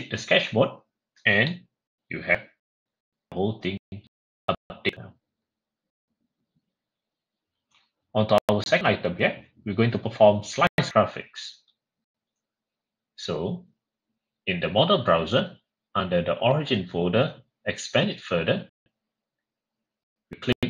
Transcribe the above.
the sketch mode, and you have the whole thing updated. On to our second item here, we're going to perform slice graphics. So in the model browser, under the origin folder, expand it further, we click